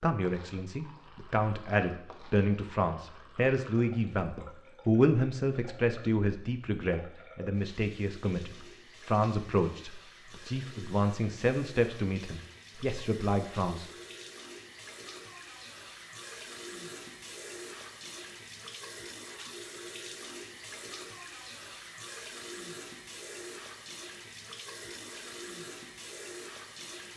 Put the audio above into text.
Come, Your Excellency, the Count added, turning to Franz. Here is Luigi Vampa, who will himself express to you his deep regret at the mistake he has committed. Franz approached, the chief advancing several steps to meet him. Yes, replied Franz.